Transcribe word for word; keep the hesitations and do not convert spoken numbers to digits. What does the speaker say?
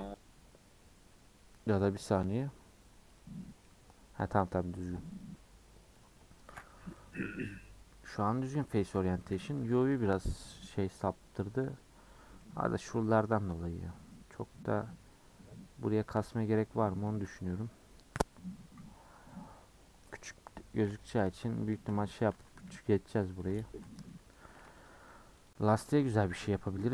Ya da bir saniye. Ha tamam tamam düzgün. Şu an düzgün face orientation. U V biraz şey saptırdı. Arada şuralardan dolayı ya. Çok da buraya kasmaya gerek var mı onu düşünüyorum. Küçük gözükeceği için büyük ihtimal şey yapıp küçük geçeceğiz burayı. Lastiğe güzel bir şey yapabiliriz.